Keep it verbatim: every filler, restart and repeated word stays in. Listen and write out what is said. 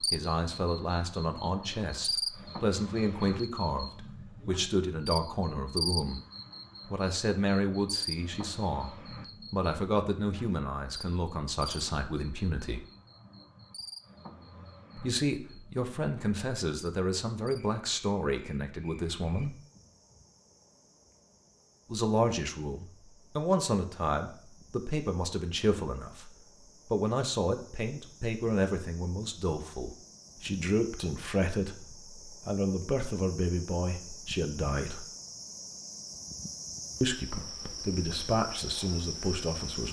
His eyes fell at last on an odd chest, pleasantly and quaintly carved, which stood in a dark corner of the room. What I said Mary would see, she saw, but I forgot that no human eyes can look on such a sight with impunity. You see, your friend confesses that there is some very black story connected with this woman. It was a largish room, and once on a time, the paper must have been cheerful enough. But when I saw it, paint, paper, and everything were most doleful. She drooped and fretted, and on the birth of her baby boy, she had died. Housekeeper, to be dispatched as soon as the post office was